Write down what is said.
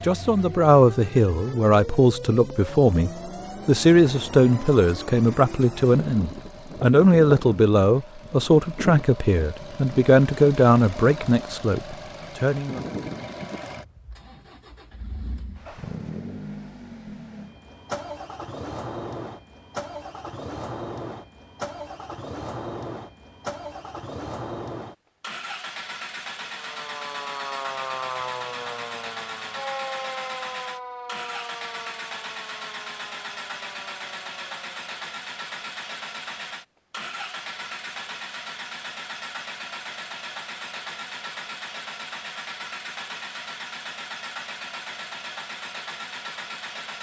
Just on the brow of the hill, where I paused to look before me, the series of stone pillars came abruptly to an end, and only a little below a sort of track appeared and began to go down a breakneck slope, turning right.